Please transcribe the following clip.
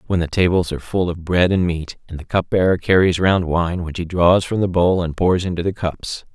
when the tables are full of bread and meat, and the cupbearer carries round wine, which he draws from the bowl and pours into the cups.